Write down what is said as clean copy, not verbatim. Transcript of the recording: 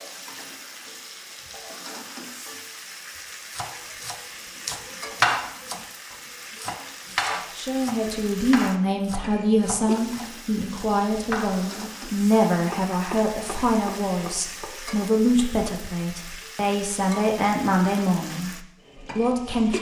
Showing her to a demon named Hadi Hassan he inquired alone. Never have I heard a finer voice, nor the lute better played. Day, Sunday and Monday morning. Lord Kentry